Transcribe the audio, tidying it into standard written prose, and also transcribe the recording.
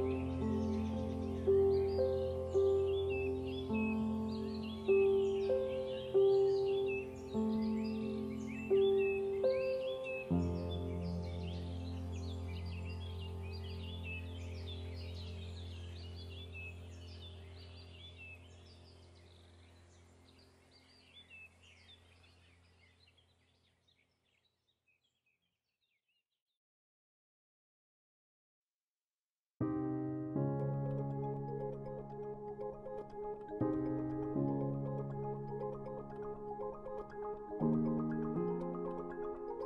(no speech)